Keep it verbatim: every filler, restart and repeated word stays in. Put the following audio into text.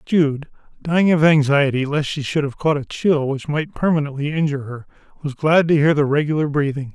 Jude, dying of anxiety lest she should have caught a chill which might permanently injure her, was glad to hear the regular breathing.